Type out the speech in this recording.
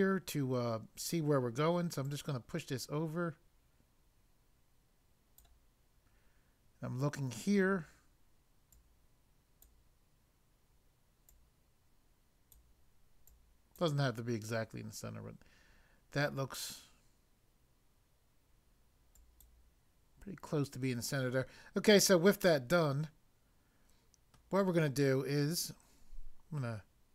here to see where we're going. So I'm just going to push this over. I'm looking here. Doesn't have to be exactly in the center, but that looks pretty close to being in the center there. Okay, so with that done, what we're going to do is I'm going to